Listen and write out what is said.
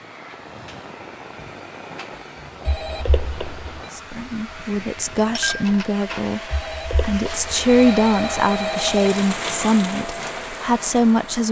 Spring, with its gush and gurgle, and its cheery dance out of the shade into the sunlight, had so much as